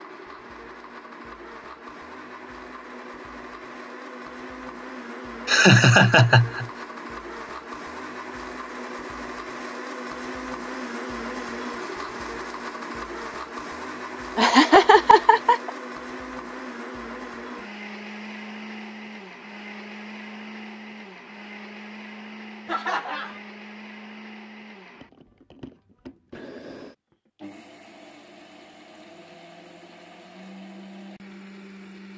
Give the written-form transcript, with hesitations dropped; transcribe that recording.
(no speech)